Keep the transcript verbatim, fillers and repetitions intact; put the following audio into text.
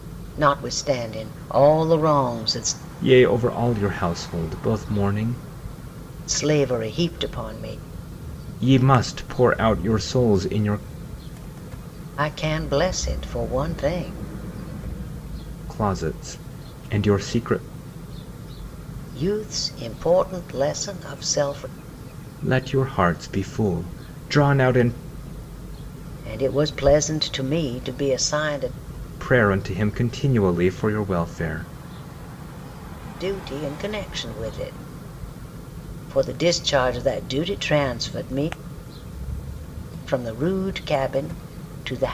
notwithstanding all the wrongs that's yea, over all your household, both mourning, slavery heaped upon me, ye must pour out your souls in your... I can bless it for one thing. Closets, and your secret... Youth's important lesson of self... Let your hearts be full, drawn out in... And it was pleasant to me to be assigned a... prayer unto him continually for your welfare. Duty in connection with it. For the discharge of that duty transferred me from the rude cabin to the